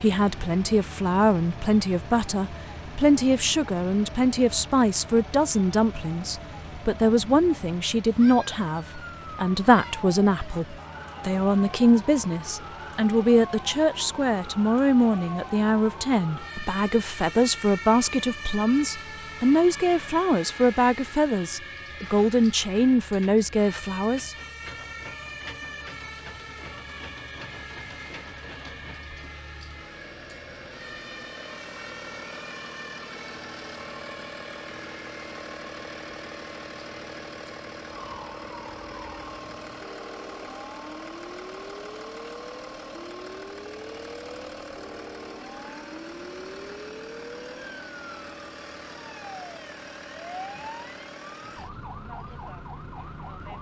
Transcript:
He had plenty of flour and plenty of butter, plenty of sugar and plenty of spice for 12 dumplings, but there was one thing she did not have, and that was an apple. "They are on the king's business, and will be at the church square tomorrow morning at the hour of 10. A bag of feathers for a basket of plums, a nosegay of flowers for a bag of feathers, a golden chain for a nosegay of flowers."